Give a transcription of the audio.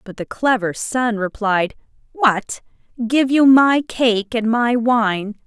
But the clever son replied, "What? Give you my cake and my wine?